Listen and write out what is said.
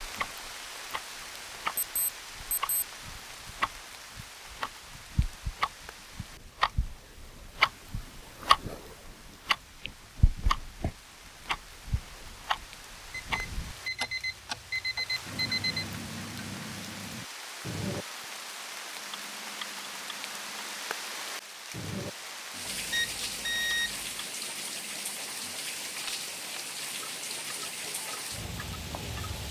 (no speech)